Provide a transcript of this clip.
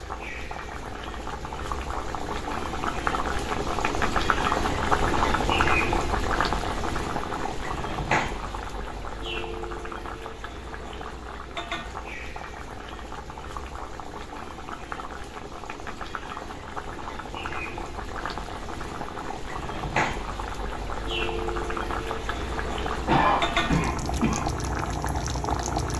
(no speech)